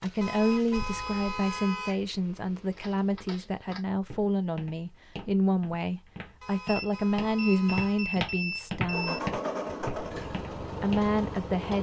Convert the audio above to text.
I can only describe my sensations under the calamities that had now fallen on me in one way. I felt like a man whose mind had been stunned. A man at the head